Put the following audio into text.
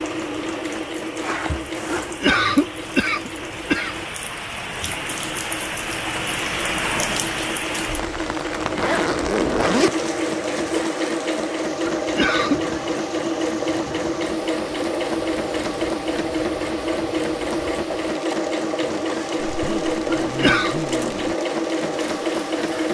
(no speech)